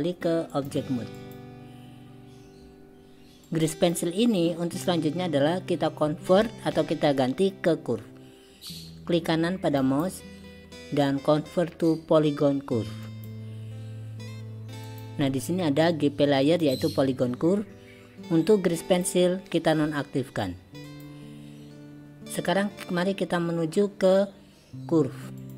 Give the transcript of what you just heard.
Balik ke object mode. Grease pencil ini untuk selanjutnya adalah kita convert atau kita ganti ke curve. Klik kanan pada mouse dan convert to polygon curve. Nah, di sini ada GP layer yaitu polygon curve. Untuk grease pencil kita nonaktifkan. Sekarang mari kita menuju ke curve.